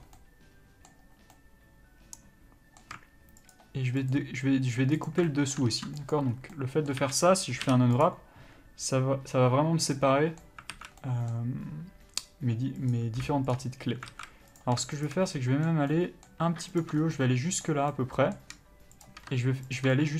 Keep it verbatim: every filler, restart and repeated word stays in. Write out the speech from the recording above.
Et je vais, je vais, je vais découper le dessous aussi, d'accord? Donc le fait de faire ça, si je fais un unwrap, ça va, ça va vraiment me séparer euh, mes, di mes différentes parties de clés. Alors ce que je vais faire, c'est que je vais même aller un petit peu plus haut, je vais aller jusque là à peu près, et je vais, je vais aller jusqu'à